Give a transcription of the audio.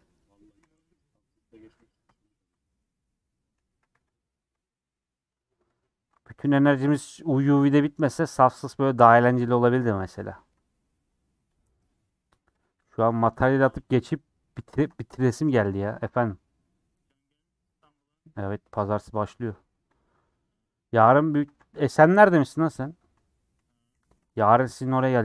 Bütün enerjimiz UV'de bitmese safsız böyle daha eğlenceli olabilirdi mesela. Şu an materyal atıp geçip bitiresim geldi ya efendim. Evet, pazartesi başlıyor. Yarın sen nerede misin lan sen? Yarın sizin oraya gel.